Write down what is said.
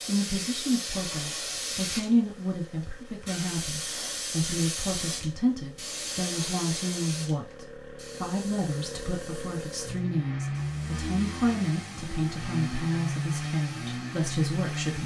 In the position of Porker, D'Artagnan would have been perfectly happy, and to make Porthos contented, there was wanting, 5 letters to put before its 3 names, a tiny coronet to paint upon the panels of his carriage, lest his work should be